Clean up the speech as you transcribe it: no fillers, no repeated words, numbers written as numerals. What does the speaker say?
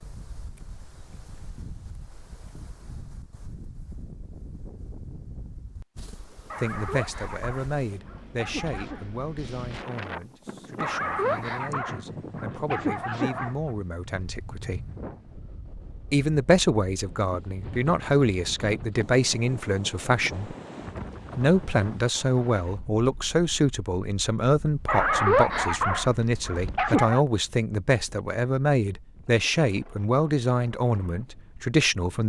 Think the best that were ever made. Their shape and well-designed ornament is traditional from the Middle Ages, and probably from an even more remote antiquity. Even the better ways of gardening do not wholly escape the debasing influence of fashion. No plant does so well or looks so suitable in some earthen pots and boxes from southern Italy that I always think the best that were ever made. Their shape and well-designed ornament, traditional from